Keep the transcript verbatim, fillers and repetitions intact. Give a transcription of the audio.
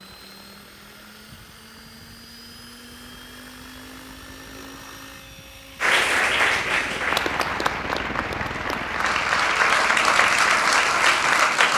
(no speech)